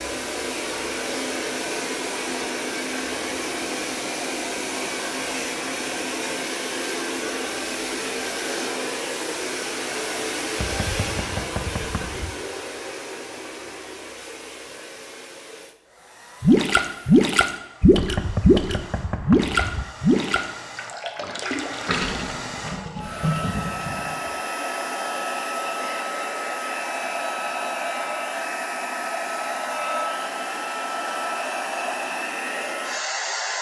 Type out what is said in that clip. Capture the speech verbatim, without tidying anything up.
(no speech)